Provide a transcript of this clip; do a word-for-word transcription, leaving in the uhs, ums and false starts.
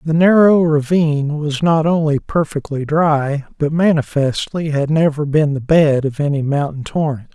The narrow ravine was not only perfectly dry, but manifestly had never been the bed of any mountain torrent.